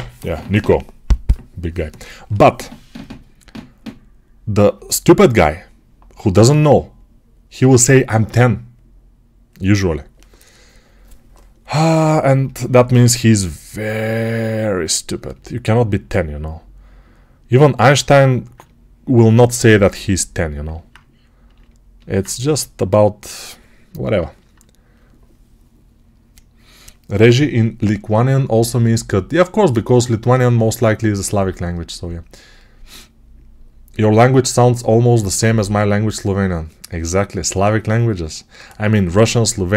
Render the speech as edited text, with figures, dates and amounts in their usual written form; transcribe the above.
Yeah, Nico. Big guy. But the stupid guy who doesn't know, he will say I'm 10. Usually. And that means he's very stupid. You cannot be 10, you know. Even Einstein will not say that he's 10, you know. It's just about whatever. Reži in Lithuanian also means cut. Yeah, of course, because Lithuanian most likely is a Slavic language, so yeah. Your language sounds almost the same as my language, Slovenian. Exactly, Slavic languages. I mean, Russian, Slovenian.